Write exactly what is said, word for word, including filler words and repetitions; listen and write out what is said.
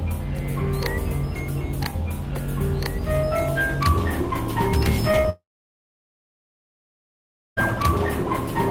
(no speech)